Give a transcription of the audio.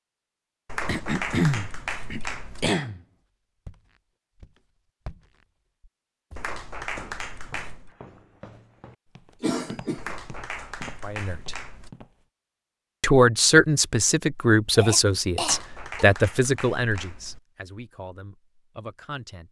Inert. Towards certain specific groups of associates, that the physical energies, as we call them, of a content